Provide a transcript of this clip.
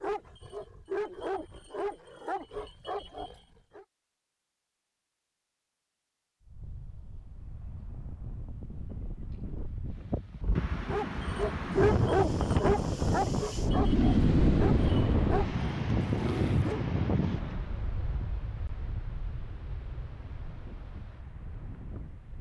(no speech)